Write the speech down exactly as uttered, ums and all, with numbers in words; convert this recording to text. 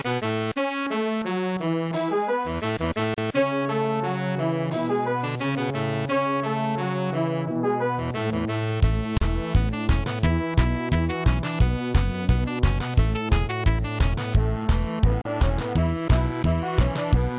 (no speech)